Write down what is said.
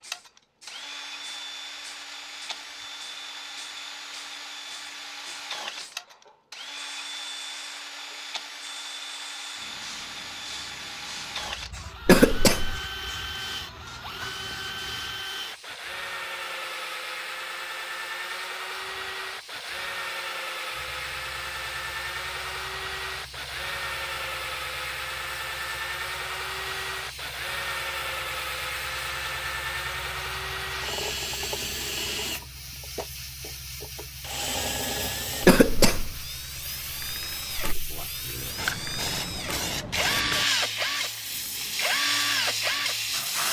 (no speech)